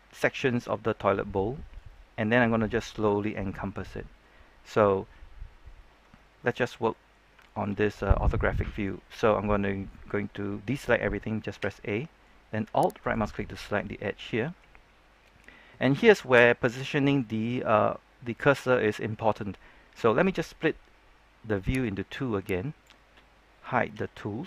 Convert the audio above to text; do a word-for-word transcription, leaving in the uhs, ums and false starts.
sections of the toilet bowl, and then I'm going to just slowly encompass it. So let's just work on this uh, orthographic view. So I'm going to going to deselect everything, just press A, then Alt right mouse click to select the edge here. And here's where positioning the uh, the cursor is important. So let me just split the view into two again, hide the tools,